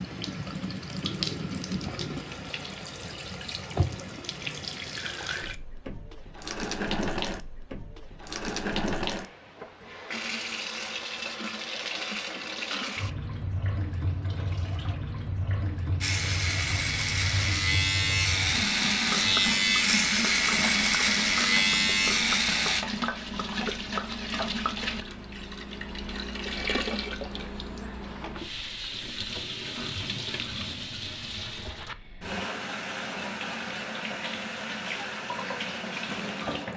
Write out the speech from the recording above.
(no speech)